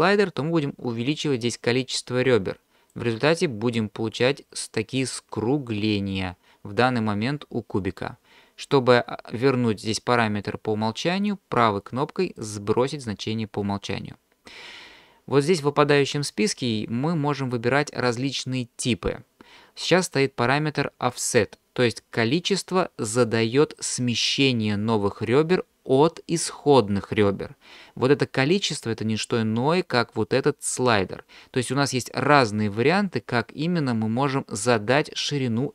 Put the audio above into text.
слайдер, то мы будем увеличивать здесь количество ребер. В результате будем получать такие скругления в данный момент у кубика. Чтобы вернуть здесь параметр по умолчанию, правой кнопкой сбросить значение по умолчанию. Вот здесь в выпадающем списке мы можем выбирать различные типы. Сейчас стоит параметр offset, то есть количество задает смещение новых ребер от исходных ребер. Вот это количество — это не что иное, как вот этот слайдер. То есть у нас есть разные варианты, как именно мы можем задать ширину